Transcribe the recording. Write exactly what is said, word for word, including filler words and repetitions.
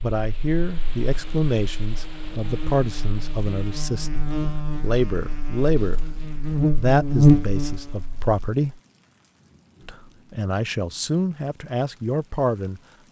but I hear the exclamations of the partisans of another system. Labor, labor, that is the basis of property. And I shall soon have to ask your pardon